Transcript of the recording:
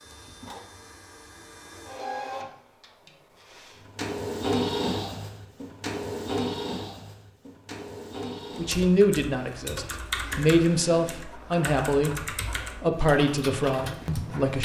which he knew did not exist, made himself, unhappily, a party to the fraud, like a